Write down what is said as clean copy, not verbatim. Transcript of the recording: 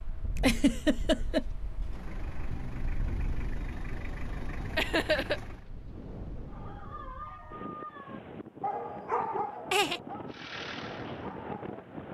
(no speech)